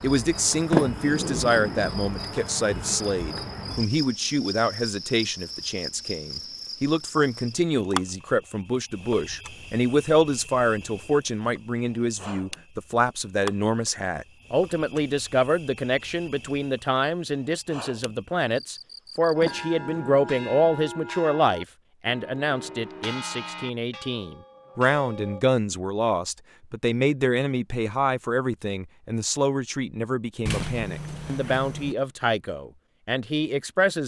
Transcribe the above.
It was Dick's single and fierce desire at that moment to catch sight of Slade, whom he would shoot without hesitation if the chance came. He looked for him continually as he crept from bush to bush, and he withheld his fire until fortune might bring into his view the flaps of that enormous hat. Ultimately discovered the connection between the times and distances of the planets, for which he had been groping all his mature life, and announced it in 1618. Round and guns were lost, but they made their enemy pay high for everything, and the slow retreat never became a panic. The bounty of Tycho, and he expresses